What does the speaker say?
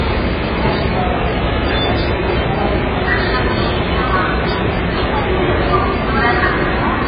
(no speech)